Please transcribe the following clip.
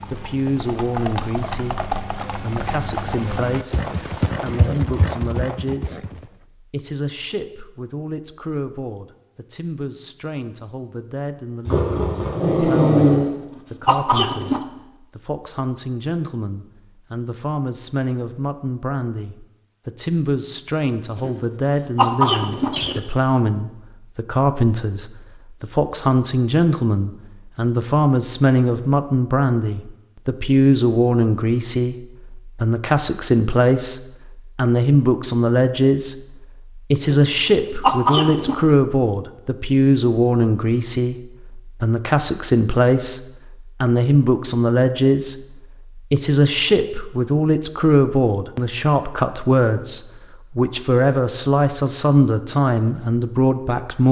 The pews are warm and greasy, and the cassocks in place, and the hymn books on the ledges. It is a ship with all its crew aboard, the timbers strained to hold the dead and the living, the ploughmen, the carpenters, the fox-hunting gentlemen, and the farmers smelling of mutton brandy. The timbers strained to hold the dead and the living, the ploughmen, the carpenters, the fox-hunting gentlemen, and the farmers smelling of mutton brandy. The pews are worn and greasy, and the cassocks in place, and the hymn books on the ledges. It is a ship with all its crew aboard. The pews are worn and greasy, and the cassocks in place, and the hymn books on the ledges. It is a ship with all its crew aboard. The sharp-cut words, which forever slice asunder time and the broad-backed